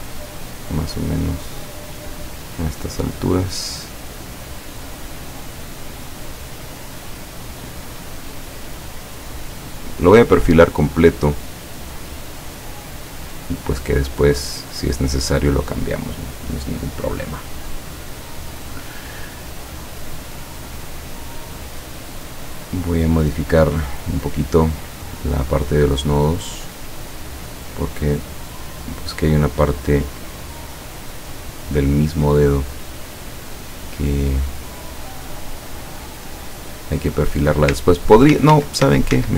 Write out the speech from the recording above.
más o menos a estas alturas. Lo voy a perfilar completo y pues que después, si es necesario, lo cambiamos, no es ningún problema. Voy a modificar un poquito la parte de los nodos, porque pues que hay una parte del mismo dedo que hay que perfilarla después. Podría, no, ¿saben qué?